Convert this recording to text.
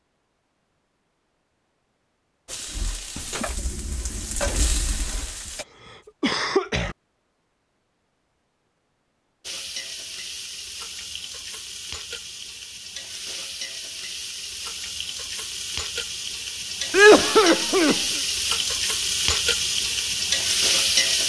(no speech)